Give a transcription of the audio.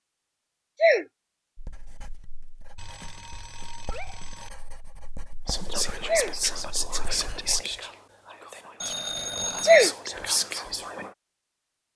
(no speech)